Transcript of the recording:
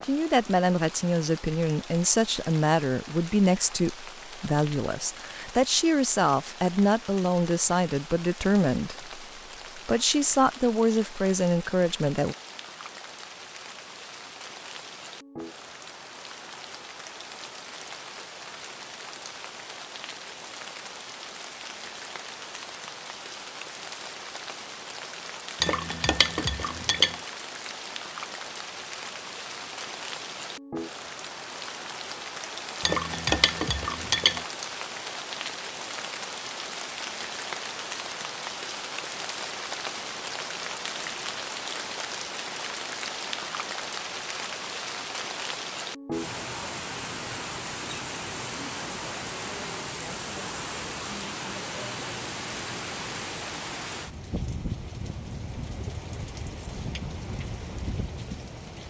He knew that Madame Ratignolle's opinion in such a matter would be next to valueless, that she herself had not alone decided but determined. But she sought the words of praise and encouragement that